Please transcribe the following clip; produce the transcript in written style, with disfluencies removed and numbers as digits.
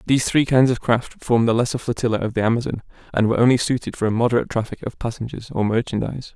These 3 kinds of craft formed the lesser flotilla of the Amazon, and were only suited for a moderate traffic of passengers or merchandise.